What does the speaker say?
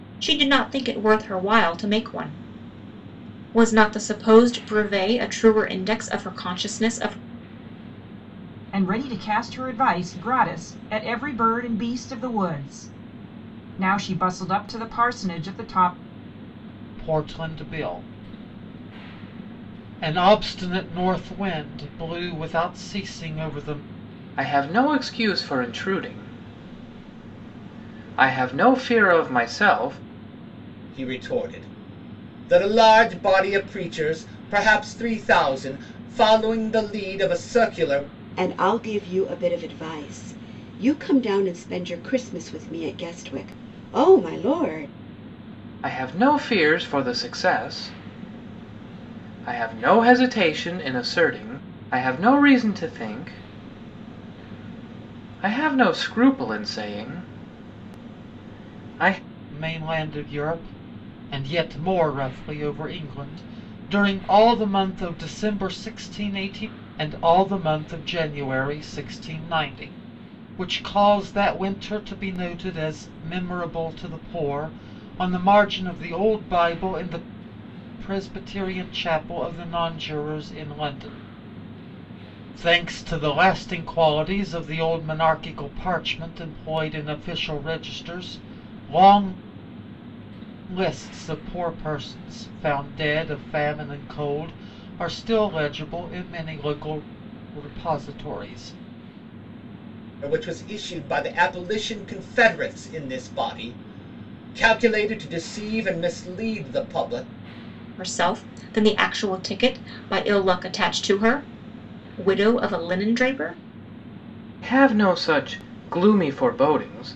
she did not think it worth her while to make one. Was not the supposed brevet a truer index of her consciousness of... And ready to cast her advice gratis at every bird and beast of the woods. Now she bustled up to the parsonage at the top Portland Bill. An obstinate north wind blew without ceasing over them. I have no excuse for intruding. I have no fear of myself, he retorted, that a large body of preachers, perhaps 3,000, following the lead of a circular... And I'll give you a bit of advice. You come down and spend your Christmas with me at Guestwick. Oh, my lord! I have no fears for the success. I have no hesitation in asserting. I have no reason to think. I have no scruple in saying. Mainland of Europe, and yet more roughly over England, during all the month of December 1680 and all the month of January 1690, which caused that winter to be noted as memorable to the poor on the margin of the old Bible in the Presbyterian Chapel of the Nonjurors in London. Thanks to the lasting qualities of the old monarchical parchment employed in official registers, long lists of poor persons found dead of famine and cold are still legible in many local repositories. Which was issued by the Abolition Confederates in this body, calculated to deceive and mislead the public. Herself than the actual ticket, by ill luck attached to her, widow of a linen draper? I have no such gloomy forebodings.